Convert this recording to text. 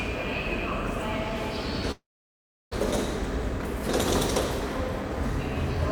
(no speech)